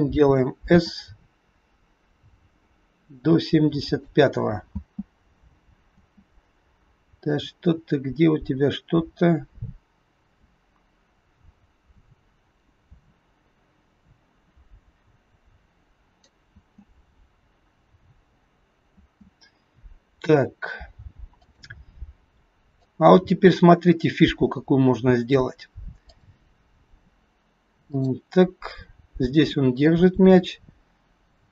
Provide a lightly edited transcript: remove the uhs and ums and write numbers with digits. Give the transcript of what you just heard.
Делаем S до 75-го. Да что-то, где у тебя что-то? Так. А вот теперь смотрите фишку, какую можно сделать. Так, здесь он держит мяч.